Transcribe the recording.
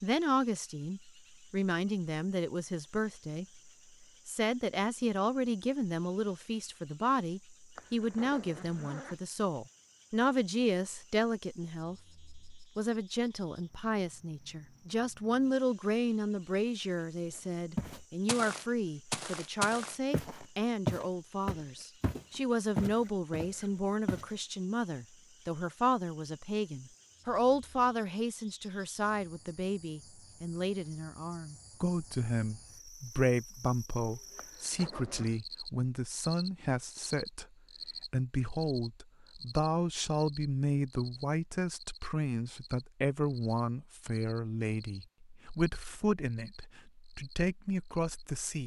Then Augustine, reminding them that it was his birthday, said that as he had already given them a little feast for the body, he would now give them one for the soul. Navigius, delicate in health, was of a gentle and pious nature. "Just one little grain on the brazier," they said, "and you are free, for the child's sake and your old father's." She was of noble race and born of a Christian mother, though her father was a pagan. Her old father hastened to her side with the baby and laid it in her arm. "Go to him, brave Bumpo, secretly when the sun has set, and behold, thou shalt be made the whitest prince that ever won fair lady, with food in it, to take me across the sea.